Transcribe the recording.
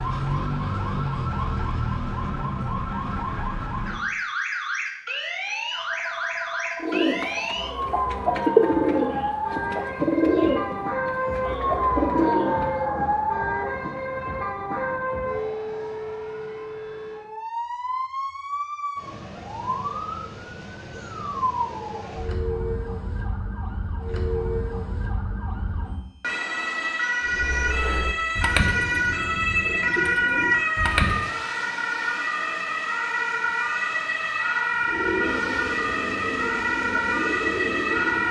(no speech)